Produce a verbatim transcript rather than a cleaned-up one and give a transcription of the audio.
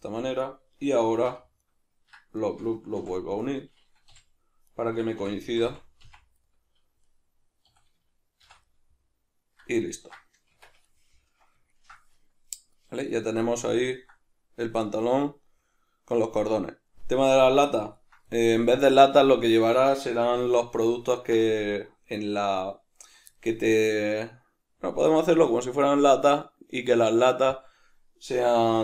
esta manera, y ahora lo, lo, lo vuelvo a unir para que me coincida y listo. ¿Vale? Ya tenemos ahí el pantalón con los cordones. Tema de las latas, eh, en vez de latas lo que llevarás serán los productos que en la que te bueno, podemos hacerlo como si fueran latas y que las latas sean